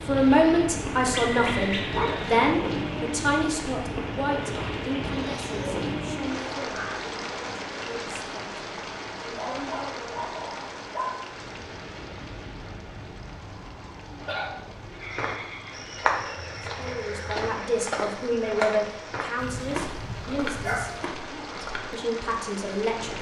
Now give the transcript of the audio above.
For a moment, I saw nothing. Then, a tiny spot of white incandescence shone through. By that disc of whom they were the councillors, ministers, pushing patterns of electric